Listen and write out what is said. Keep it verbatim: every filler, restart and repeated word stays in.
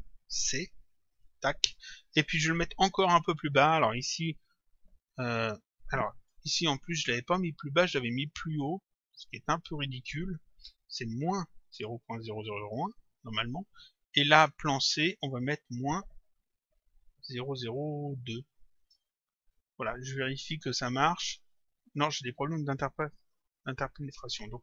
C. Tac. Et puis je vais le mettre encore un peu plus bas. Alors ici, euh, alors ici en plus je l'avais pas mis plus bas, je l'avais mis plus haut, ce qui est un peu ridicule. C'est moins zéro point zéro zéro zéro un normalement. Et là, plan C, on va mettre moins zéro zéro deux. Voilà, je vérifie que ça marche. Non, j'ai des problèmes d'interprétation. Donc